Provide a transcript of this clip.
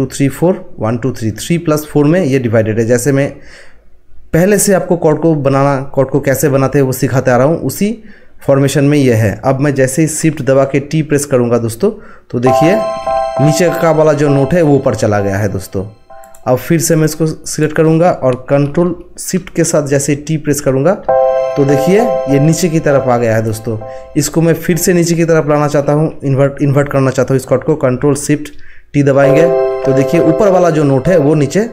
2 3 4 1 2 3 3 + 4 में ये डिवाइडेड है। जैसे मैं पहले से आपको कॉर्ड को कैसे बनाते हैं वो सिखाते आ रहा हूँ, उसी फॉर्मेशन में ये है। अब मैं जैसे ही शिफ्ट दबा के टी प्रेस करूँगा दोस्तों तो देखिए नीचे का वाला जो नोट है वो ऊपर चला गया है दोस्तों। अब फिर से मैं इसको सिलेक्ट करूँगा और कंट्रोल शिफ्ट के साथ जैसे टी प्रेस करूँगा तो देखिए ये नीचे की तरफ आ गया है दोस्तों। इसको मैं फिर से नीचे की तरफ लाना चाहता हूँ, इन्वर्ट करना चाहता हूँ इस कॉर्ड को। कंट्रोल शिफ्ट टी दबाएंगे तो देखिए ऊपर वाला जो नोट है वो नीचे